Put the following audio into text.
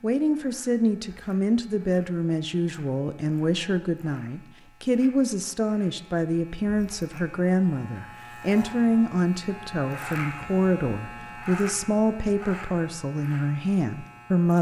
Waiting for Sydney to come into the bedroom as usual and wish her good night, Kitty was astonished by the appearance of her grandmother, entering on tiptoe from the corridor with a small paper parcel in her hand. Her mother